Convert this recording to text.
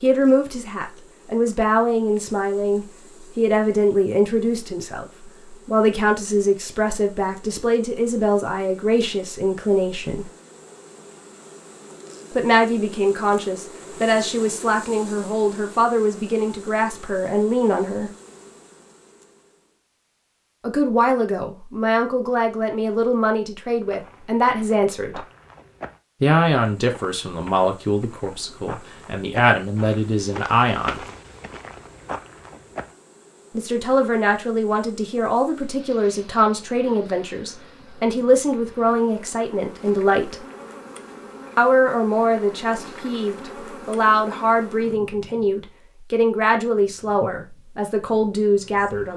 He had removed his hat, and was bowing and smiling. He had evidently introduced himself, while the Countess's expressive back displayed to Isabel's eye a gracious inclination. But Maggie became conscious that as she was slackening her hold, her father was beginning to grasp her and lean on her. "A good while ago, my Uncle Glegg lent me a little money to trade with, and that has answered." The ion differs from the molecule, the corpuscle, and the atom in that it is an ion. Mr. Tulliver naturally wanted to hear all the particulars of Tom's trading adventures, and he listened with growing excitement and delight. Hour or more the chest heaved, the loud, hard breathing continued, getting gradually slower as the cold dews gathered on